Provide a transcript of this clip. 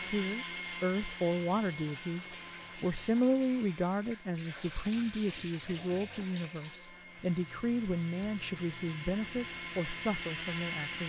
here, earth, or water deities, were similarly regarded as the supreme deities who ruled the universe and decreed when man should receive benefits or suffer from their acts of